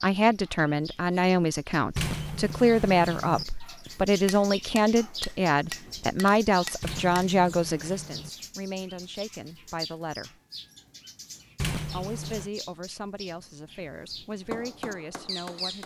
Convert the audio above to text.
I had determined, on Naomi's account, to clear the matter up, but it is only candid to add that my doubts of John Giago's existence remained unshaken by the letter. Always busy over somebody else's affairs, was very curious to know what had